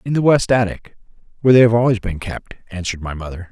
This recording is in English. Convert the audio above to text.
"In the west attic, where they have always been kept," answered my mother.